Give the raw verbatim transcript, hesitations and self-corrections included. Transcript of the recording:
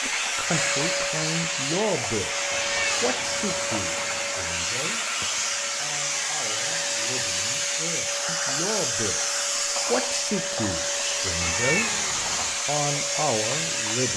country claims your book. What seek you? Angels and our living earth. Your book. What seek you? Strangers on our living